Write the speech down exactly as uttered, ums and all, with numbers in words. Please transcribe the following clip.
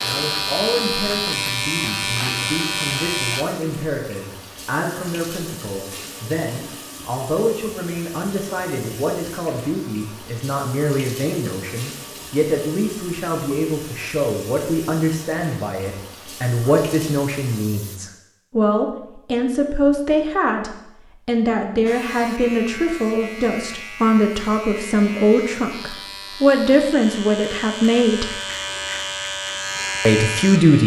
Now if all imperatives of duty can be reduced from this one imperative, as from their principles, then, although it should remain undecided what is called duty is not merely a vain notion, yet at least we shall be able to show what we understand by it, and what this notion means. Well, and suppose they had, and that there had been a trifle of dust on the top of some old trunk. What difference would it have made? A few duties.